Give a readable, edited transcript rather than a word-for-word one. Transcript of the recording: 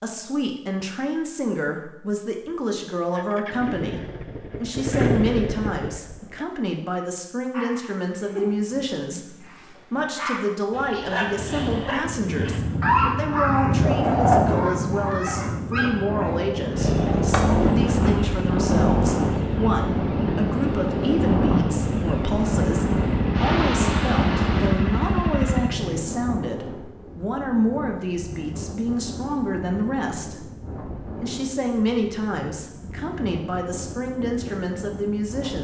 A sweet and trained singer was the English girl of our company, and she sang many times, accompanied by the stringed instruments of the musicians, much to the delight of the assembled passengers. But they were all trained physical as well as free moral agents, and decided these things for themselves. 1. A group of even beats, or pulses, always felt, though not always actually sounded, one or more of these beats being stronger than the rest. And she sang many times, accompanied by the stringed instruments of the musicians.